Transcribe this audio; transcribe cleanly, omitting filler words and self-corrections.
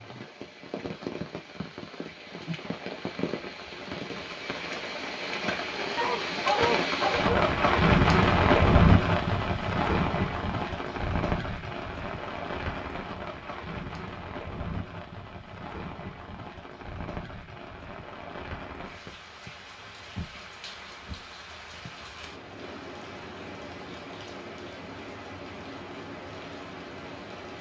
(no speech)